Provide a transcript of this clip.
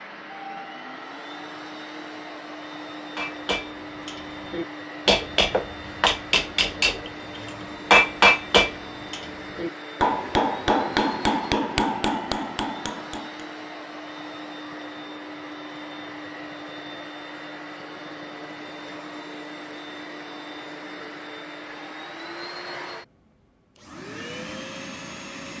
(no speech)